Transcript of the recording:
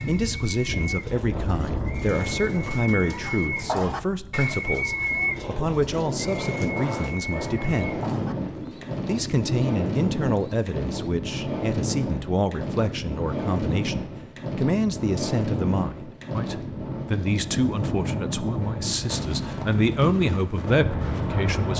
In disquisitions of every kind, there are certain primary truths or first principles upon which all subsequent reasonings must depend. These contain an internal evidence which, antecedent to all reflection or combination, commands the assent of the mind. Right. Then these two unfortunates were my sisters, and the only hope of their purification was